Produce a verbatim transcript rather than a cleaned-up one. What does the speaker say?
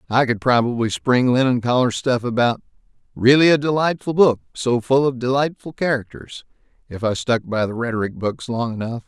I could probably spring Lennon Collar stuff about really a delightful book, so full of delightful characters, if I stuck by the rhetoric books long enough.